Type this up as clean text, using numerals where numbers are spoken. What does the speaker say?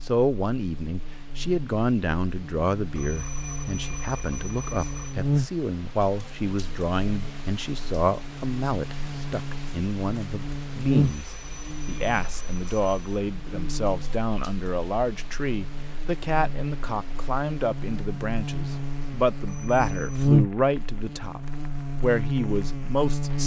So one evening she had gone down to draw the beer, and she happened to look up at the ceiling while she was drawing, and she saw a mallet stuck in one of the beams. The ass and the dog laid themselves down under a large tree. The cat and the cock climbed up into the branches, but the latter flew right to the top, where he was most